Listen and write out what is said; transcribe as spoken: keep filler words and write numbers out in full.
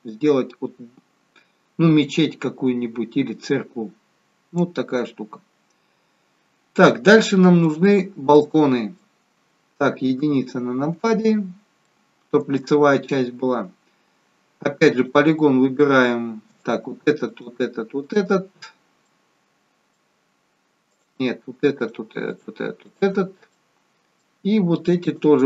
сделать вот, ну, мечеть какую-нибудь или церковь. Ну, вот такая штука. Так, дальше нам нужны балконы. Так, единица на нампаде, чтобы лицевая часть была. Опять же, полигон выбираем. Так, вот этот, вот этот, вот этот. Нет, вот этот, вот этот, вот этот, вот этот. И вот эти тоже.